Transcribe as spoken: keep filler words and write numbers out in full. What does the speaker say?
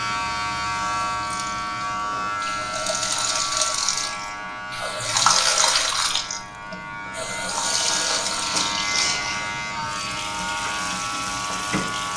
(no speech)